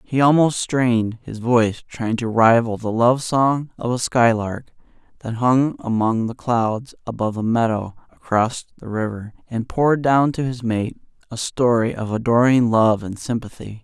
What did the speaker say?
He almost strained his voice, trying to rival the love song of a skylark that hung among the clouds above a meadow across the river, and poured down to his mate a story of adoring love and sympathy.